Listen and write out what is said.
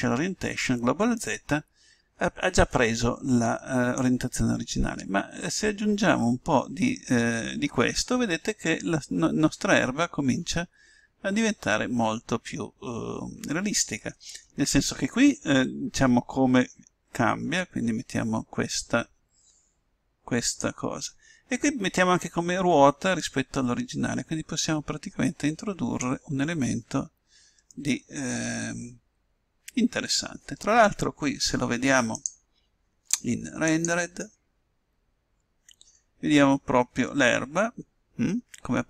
orientation, global Z, ha già preso l'orientazione originale. Ma se aggiungiamo un po' di questo, vedete che la nostra erba comincia a diventare molto più realistica, nel senso che qui diciamo come cambia, quindi mettiamo questa cosa, e qui mettiamo anche come ruota rispetto all'originale, quindi possiamo praticamente introdurre un elemento di interessante. Tra l'altro qui, se lo vediamo in rendered, vediamo proprio l'erba come